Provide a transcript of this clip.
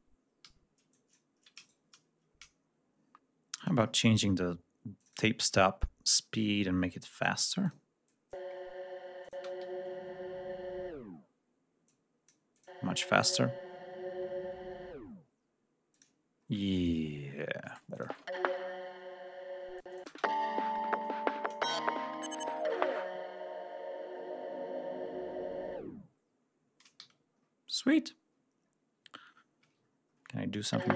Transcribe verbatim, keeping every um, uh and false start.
How about changing the tape stop speed and make it faster? Much faster. Yeah, better. Sweet. Can I do something